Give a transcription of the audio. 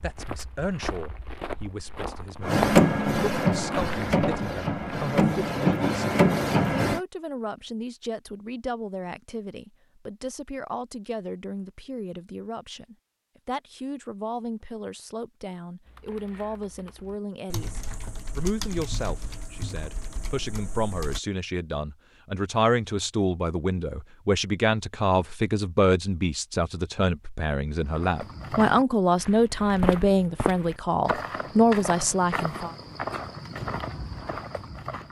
"That's Miss Earnshaw," he whispers to his mother. Skulking to Littleton, on her foot knees. In the approach of an eruption, these jets would redouble their activity, but disappear altogether during the period of the eruption. If that huge revolving pillar sloped down, it would involve us in its whirling eddies. "Remove them yourself," she said, pushing them from her as soon as she had done, and retiring to a stool by the window, where she began to carve figures of birds and beasts out of the turnip parings in her lap. My uncle lost no time in obeying the friendly call, nor was I slack in thought.